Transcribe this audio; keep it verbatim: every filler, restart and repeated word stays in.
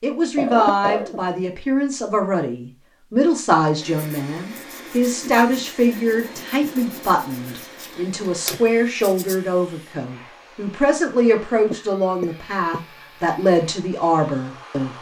It was revived by the appearance of a ruddy, middle-sized young man, his stoutish figure tightly buttoned into a square-shouldered overcoat, who presently approached along the path that led to the arbor.